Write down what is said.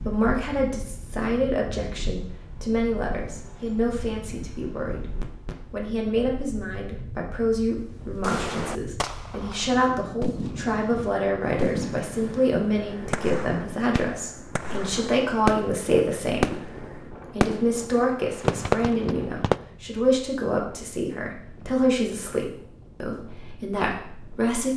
But Mark had a decided objection to many letters. He had no fancy to be worried. When he had made up his mind by prosy remonstrances, and he shut out the whole tribe of letter writers by simply omitting to give them his address. And should they call, you must say the same. And if Miss Dorcas, Miss Brandon, you know, should wish to go up to see her, tell her she's asleep, and that russet